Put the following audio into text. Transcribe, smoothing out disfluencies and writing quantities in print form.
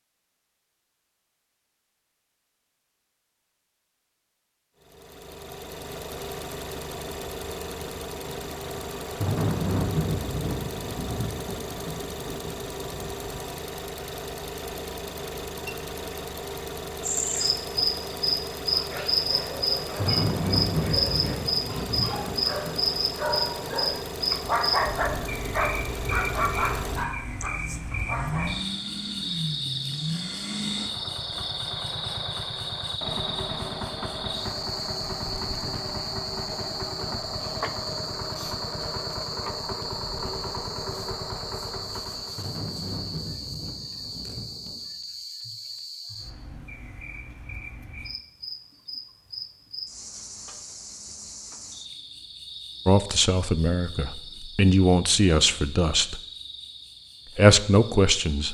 Off to South America, and you won't see us for dust. Ask no questions.